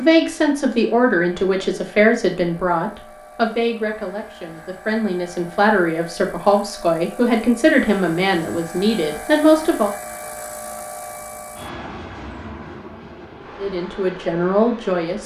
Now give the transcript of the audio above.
A vague sense of the order into which his affairs had been brought, a vague recollection of the friendliness and flattery of Serpuhovskoy, who had considered him a man that was needed, and most of all, into a general, joyous